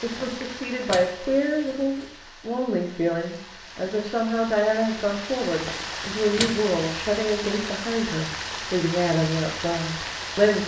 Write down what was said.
This was succeeded by a queer little lonely feeling, as if somehow Diana had gone forward into a new world, shutting a gate behind her, leaving Anne on the outside.